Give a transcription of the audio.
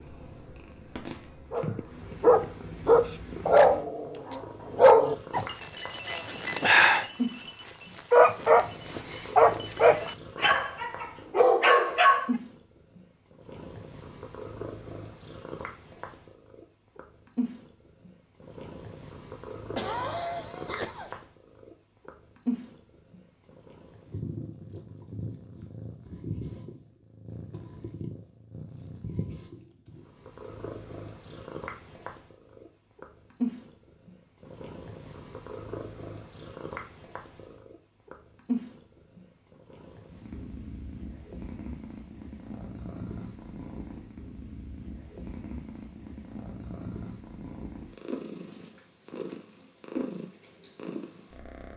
(no speech)